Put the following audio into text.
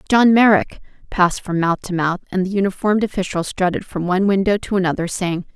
"John Merrick," passed from mouth to mouth, and the uniformed official strutted from one window to another, saying,